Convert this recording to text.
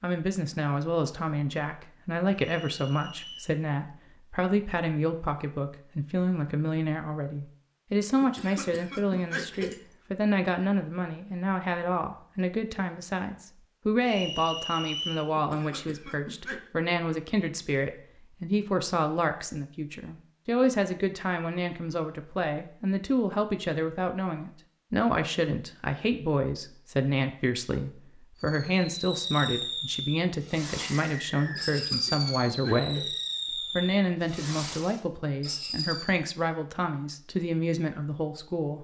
I'm in business now as well as Tommy and Jack, and I like it ever so much, said Nat, proudly patting the old pocketbook and feeling like a millionaire already. It is so much nicer than fiddling in the street, for then I got none of the money, and now I have it all, and a good time besides. Hooray! Bawled Tommy from the wall on which he was perched, for Nan was a kindred spirit, and he foresaw larks in the future. She always has a good time when Nan comes over to play, and the two will help each other without knowing it. No, I shouldn't. I hate boys, said Nan fiercely, for her hands still smarted, and she began to think that she might have shown her courage in some wiser way. For Nan invented the most delightful plays, and her pranks rivaled Tommy's, to the amusement of the whole school.